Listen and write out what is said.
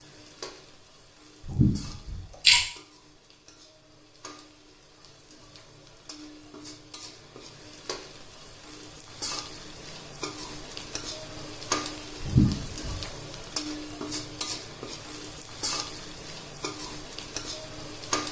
(no speech)